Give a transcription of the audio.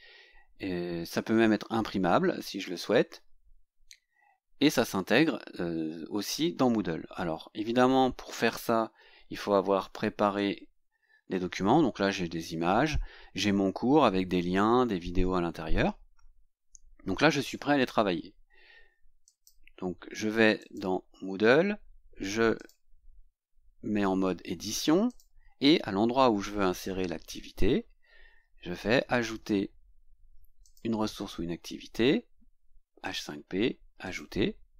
Ça peut même être imprimable si je le souhaite. Et ça s'intègre aussi dans Moodle. Alors évidemment, pour faire ça, il faut avoir préparé des documents. Donc là, j'ai des images, j'ai mon cours avec des liens, des vidéos à l'intérieur. Donc là, je suis prêt à les travailler. Donc je vais dans Moodle, je mets en mode édition, et à l'endroit où je veux insérer l'activité, je fais ajouter une ressource ou une activité, H5P, ajouter,